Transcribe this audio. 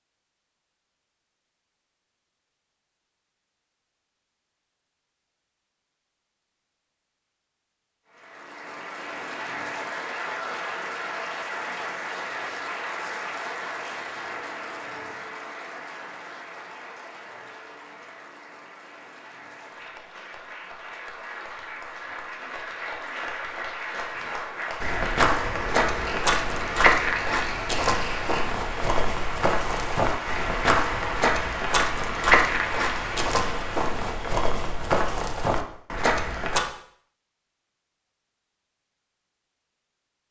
(no speech)